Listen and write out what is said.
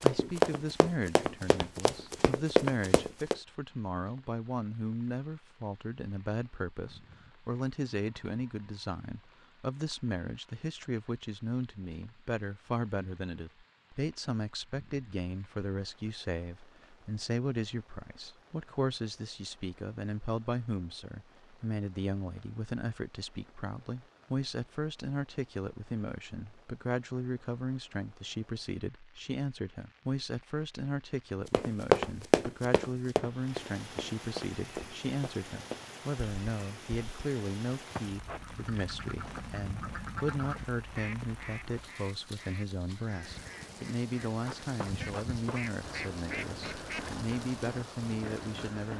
I speak of this marriage, returned Nicholas, of this marriage fixed for tomorrow by one who never faltered in a bad purpose, or lent his aid to any good design, of this marriage, the history of which is known to me, better, far better than it is. State some expected gain for the risk you save, and say what is your price. What course is this you speak of, and impelled by whom, sir? Demanded the young lady, with an effort to speak proudly. Voice at first inarticulate with emotion, but gradually recovering strength as she proceeded, she answered him. Voice at first inarticulate with emotion, but gradually recovering strength as she proceeded, she answered him. Whether or no, he had clearly no key to the mystery, and would not hurt him who kept it close within his own breast. It may be the last time we shall ever meet on earth, said Nicholas. It may be better for me that we should never